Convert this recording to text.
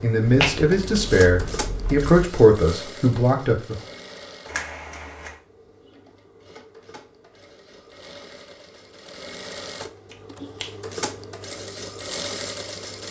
In the midst of his despair, he approached Porthos, who blocked up the...